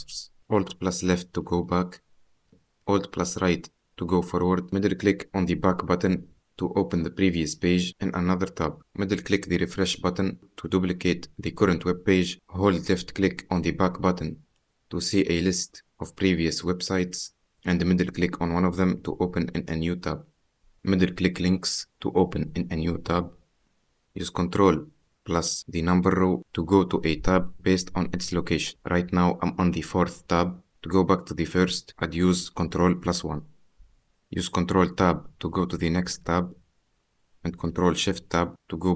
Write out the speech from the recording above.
Alt plus left to go back, Alt plus right to go forward, middle click on the back button to open the previous page in another tab, middle click the refresh button to duplicate the current web page, hold left click on the back button to see a list of previous websites, and middle click on one of them to open in a new tab, middle click links to open in a new tab, use Ctrl plus the number row to go to a tab based on its location. Right now I'm on the 4th tab. To go back to the first, I'd use Ctrl plus 1. Use Ctrl tab to go to the next tab and Ctrl Shift tab to go